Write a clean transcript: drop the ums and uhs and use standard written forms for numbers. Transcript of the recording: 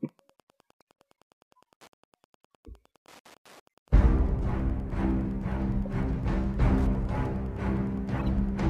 (no speech)